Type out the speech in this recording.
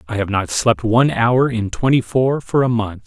I have not slept 1 hour in 24 for a month.